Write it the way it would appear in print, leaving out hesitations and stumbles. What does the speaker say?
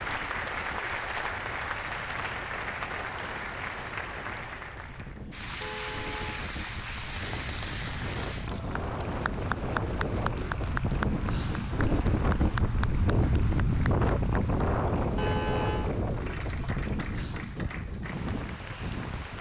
(no speech)